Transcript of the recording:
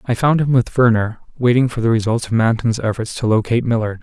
I found him with Werner, waiting for the results of Manton's efforts to locate Millard.